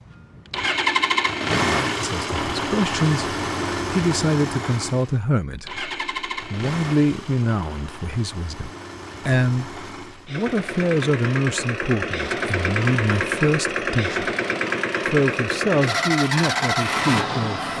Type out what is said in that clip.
Exhausted his questions, he decided to consult a hermit, widely renowned for his wisdom. And what affairs are the most important? And read my first edition. For it yourselves, you would not let a sheep or